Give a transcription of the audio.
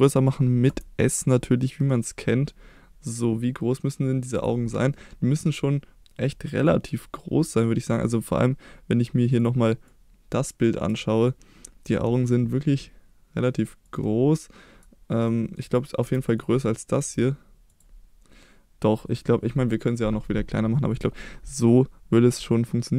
größer machen mit S natürlich, wie man es kennt. So, wie groß müssen denn diese Augen sein? Die müssen schon echt relativ groß sein, würde ich sagen. Also vor allem, wenn ich mir hier nochmal das Bild anschaue, die Augen sind wirklich relativ groß. Ich glaube, es ist auf jeden Fall größer als das hier. Doch, ich meine, wir können sie auch noch wieder kleiner machen, aber ich glaube, so würde es schon funktionieren.